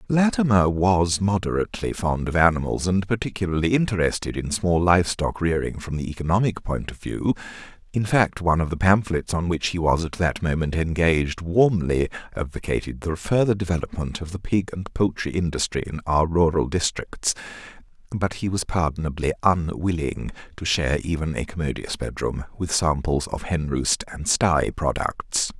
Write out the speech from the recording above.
Latimer was moderately fond of animals and particularly interested in small livestock rearing from the economic point of view. In fact, one of the pamphlets on which he was at that moment engaged warmly advocated the further development of the pig and poultry industry in our rural districts, but he was pardonably unwilling to share even a commodious bedroom with samples of hen roost and sty products.